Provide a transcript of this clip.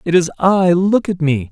It is I, look at me.